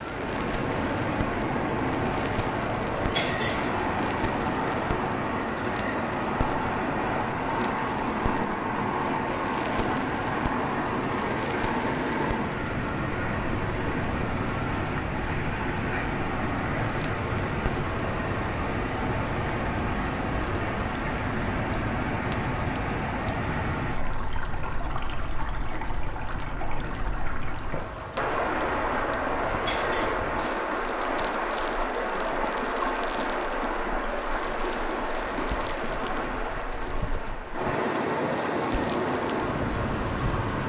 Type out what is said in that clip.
(no speech)